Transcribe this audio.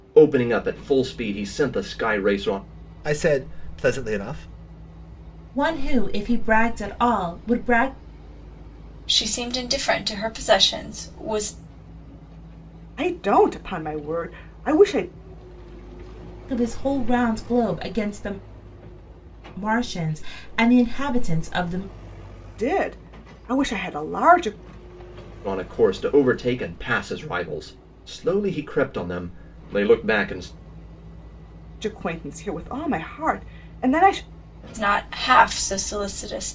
Opening up at full speed, he sent the Sky Racer on. I said, pleasantly enough. One who, if he bragged at all, would brag. She seemed indifferent to her possessions, was... I don't, upon my word. I wish I... of his whole round globe against the Martians and the inhabitants of the... Did. I wish I had a larger... On a course to overtake and pass his rivals. Slowly he crept on them. They looked back and... acquaintance here with all my heart, and then I... Not half so solicitous